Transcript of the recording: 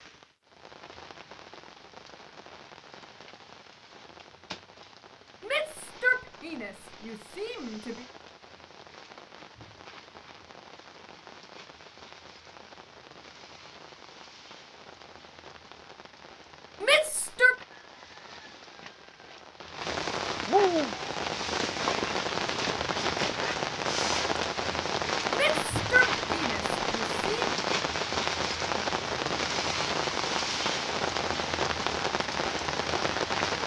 Mr. Penis, you seem to be...